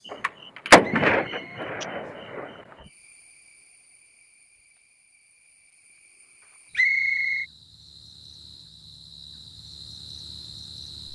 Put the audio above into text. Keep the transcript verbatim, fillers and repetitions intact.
(no speech)